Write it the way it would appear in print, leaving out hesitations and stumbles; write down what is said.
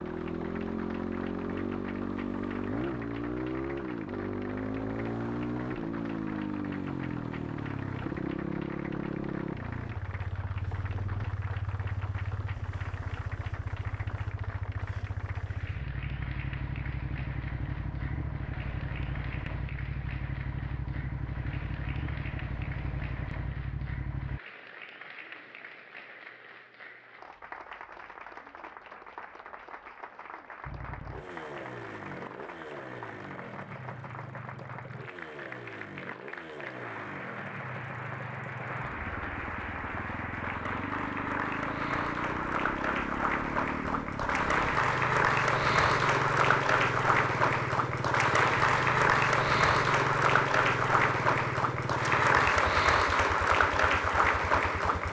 (no speech)